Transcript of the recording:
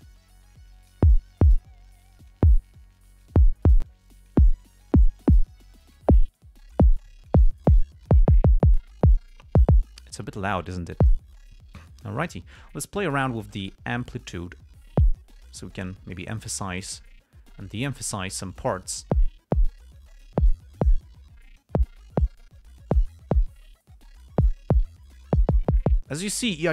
It's a bit loud, isn't it? Alrighty, let's play around with the amplitude so we can maybe emphasize and de-emphasize some parts. As you see,